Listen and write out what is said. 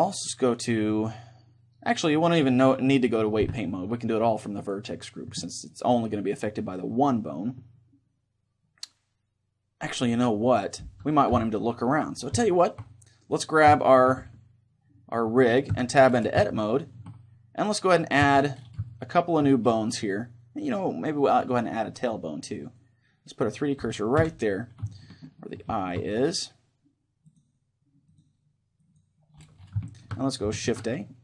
Let's just go to, actually, you won't even need to go to weight paint mode. We can do it all from the vertex group since it's only going to be affected by the one bone. Actually, you know what? We might want him to look around. So I'll tell you what, let's grab our rig and tab into edit mode, and let's go ahead and add a couple of new bones here. You know, maybe we'll go ahead and add a tailbone too. Let's put a 3D cursor right there where the eye is. And let's go Shift A.